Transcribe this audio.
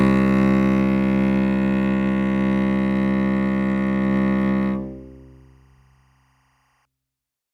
(no speech)